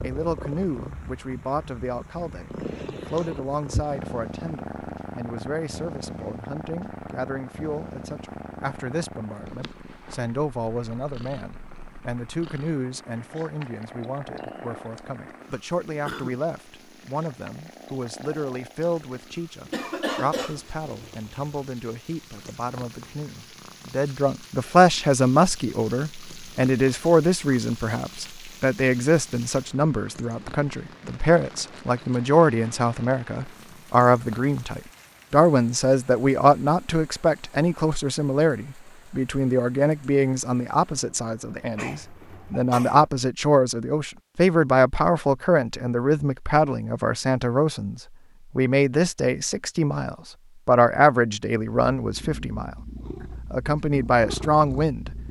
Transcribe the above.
A little canoe, which we bought of the alcalde, floated alongside for a tender, and was very serviceable in hunting, gathering fuel, etc. After this bombardment, Sandoval was another man, and the 2 canoes and 4 Indians we wanted were forthcoming. But shortly after we left, one of them, who was literally filled with chicha, dropped his paddle and tumbled into a heap at the bottom of the canoe, dead drunk. The flesh has a musky odor, and it is for this reason, perhaps, that they exist in such numbers throughout the country. The parrots, like the majority in South America, are of the green type. Darwin says that we ought not to expect any closer similarity between the organic beings on the opposite sides of the Andes than on the opposite shores of the ocean. Favored by a powerful current and the rhythmic paddling of our Santa Rosans, we made this day 60 miles, but our average daily run was 50 miles, accompanied by a strong wind